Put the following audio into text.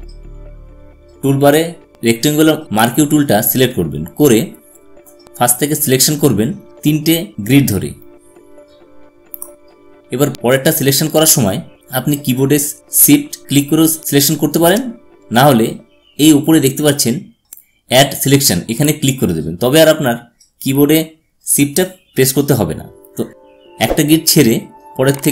টুলবারে rectangular marking টুলটা select করবেন, করে ফার্স্ট থেকে সিলেকশন করবেন 3টে গ্রিড ধরে। এবার পরেরটা সিলেকশন করার সময় আপনি কিবোর্ডে শিফট ক্লিক করে সিলেকশন করতে পারেন, না হলে এই উপরে দেখতে পাচ্ছেন অ্যাড সিলেকশন, এখানে ক্লিক করে দেবেন। তবে আর আপনার কিবোর্ডে শিফটটা প্রেস করতে হবে না। তো একটা গ্রিড ছেড়ে পরের থেকে